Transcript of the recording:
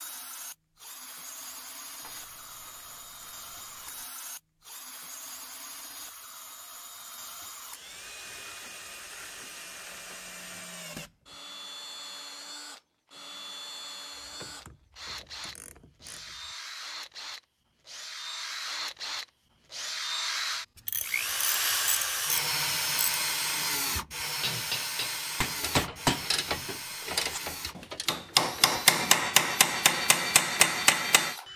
(no speech)